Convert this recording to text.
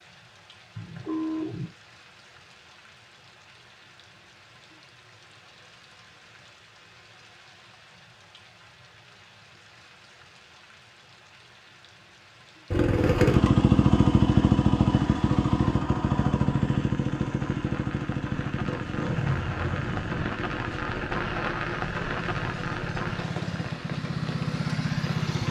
(no speech)